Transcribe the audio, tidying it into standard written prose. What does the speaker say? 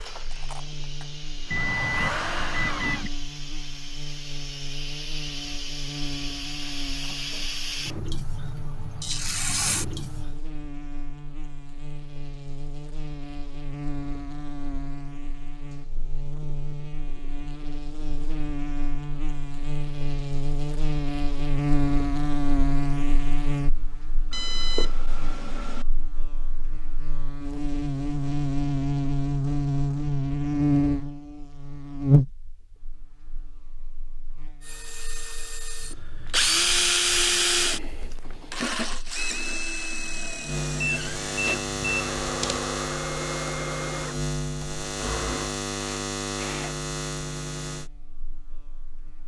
(no speech)